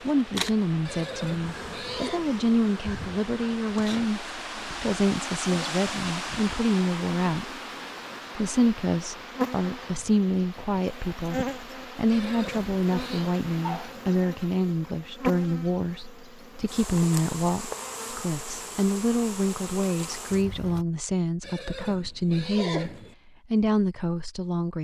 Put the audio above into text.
One of the gentlemen said to me, "Is that a genuine cap of Liberty you're wearing? 'Twas Aunt Cecile's red one, and pretty near wore out." The Senecas are a seemingly quiet people, and they'd had trouble enough from white men, American and English, during the wars, to keep them in that walk, cliffs, and the little wrinkled waves grieved along the sands up the coast to New Haven, and down the coast along Great